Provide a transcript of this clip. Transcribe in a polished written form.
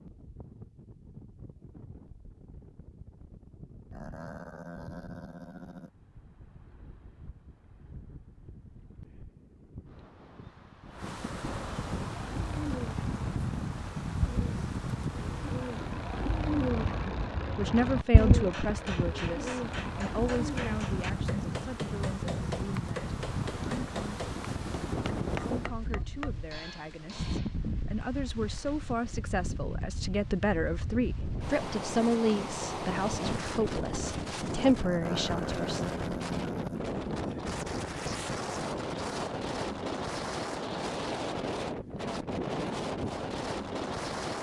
Which never failed to oppress the virtuous, and always crowned the actions of such villains as the Blue conquered 2 of their antagonists, and others were so far successful as to get the better of 3. Stripped of summer leaves, the houses were hopeless, temporary shelters.